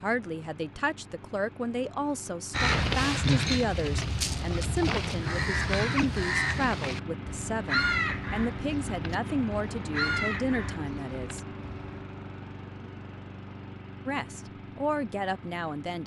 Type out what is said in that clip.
Hardly had they touched the clerk when they also stuck fast as the others, and the simpleton with his golden goose traveled with the 7, and the pigs had nothing more to do till dinner time, that is. Rest, or get up now and then